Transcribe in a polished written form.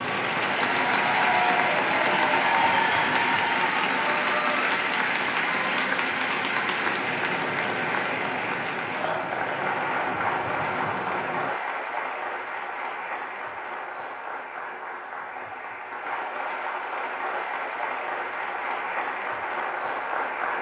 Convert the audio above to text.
(no speech)